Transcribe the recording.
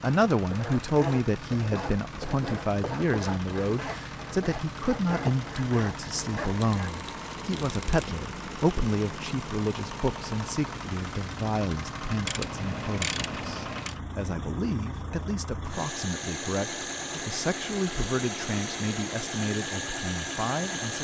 Another one, who told me that he had been 25 years on the road, said that he could not endure to sleep alone. He was a peddler, openly of cheap religious books and secretly of the vilest pamphlets and photographs. As I believe, at least approximately correct, the sexually perverted tramps may be estimated at between 5 and 6